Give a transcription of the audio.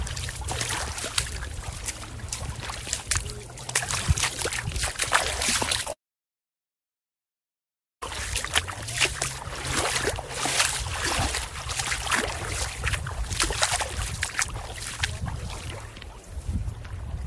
(no speech)